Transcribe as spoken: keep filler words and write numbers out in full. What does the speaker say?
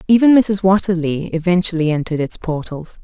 Even Missus Watterly eventually entered its portals.